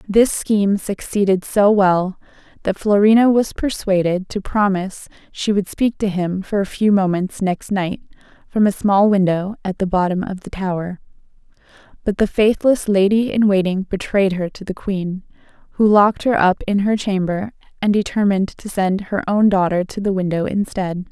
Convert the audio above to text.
This scheme succeeded so well that Florina was persuaded to promise she would speak to him for a few moments next night from a small window at the bottom of the tower. But the faithless lady-in-waiting betrayed her to the queen, who locked her up in her chamber and determined to send her own daughter to the window instead.